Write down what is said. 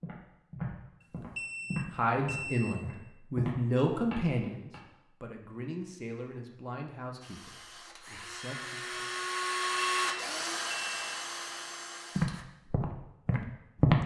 hides inland, with no companions but a grinning sailor and his blind housekeeper, except...